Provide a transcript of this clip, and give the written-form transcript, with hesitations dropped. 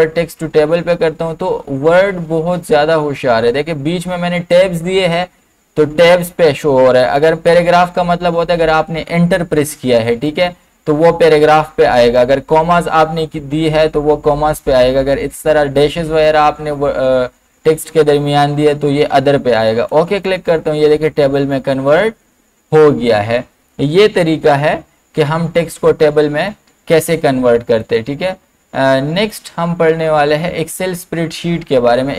Text to table पे करता हूं तो वर्ड बहुत ज्यादा होशियार है। देखिए बीच में मैंने टैब्स दिए हैं तो टैब्स पे शो हो रहा है। अगर पैराग्राफ का मतलब होता है अगर आपने एंटर प्रेस किया है, ठीक है, तो वो पैराग्राफ पे आएगा। अगर कॉमास आपने दी है तो वो कॉमास पे आएगा। अगर इस तरह डैशेस वगैरह आपने टेक्स्ट के दरमियान दिए तो ये अदर पे आएगा। ओके क्लिक करता हूँ, ये देखिए टेबल में कन्वर्ट हो गया है। ये तरीका है कि हम टेक्स्ट को टेबल में कैसे कन्वर्ट करते हैं, ठीक है। नेक्स्ट हम पढ़ने वाले हैं एक्सेल स्प्रेडशीट के बारे में।